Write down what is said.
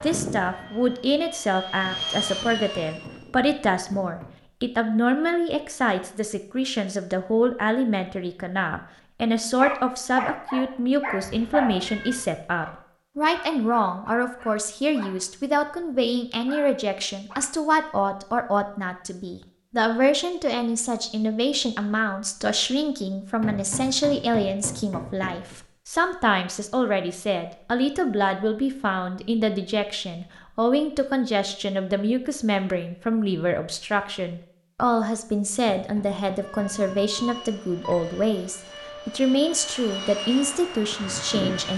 This stuff would in itself act as a purgative, but it does more. It abnormally excites the secretions of the whole alimentary canal, and a sort of subacute mucus inflammation is set up. Right and wrong are of course here used without conveying any rejection as to what ought or ought not to be. The aversion to any such innovation amounts to a shrinking from an essentially alien scheme of life. Sometimes, as already said, a little blood will be found in the dejection owing to congestion of the mucous membrane from liver obstruction. All has been said on the head of conservation of the good old ways. It remains true that institutions change and